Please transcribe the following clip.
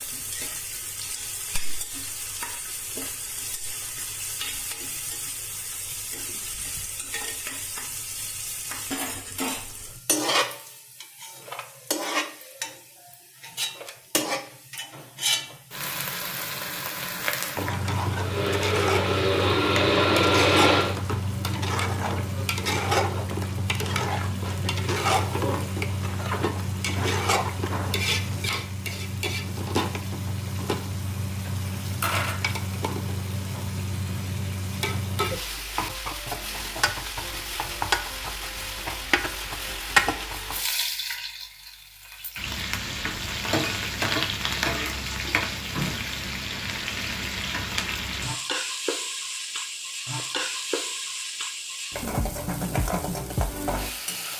(no speech)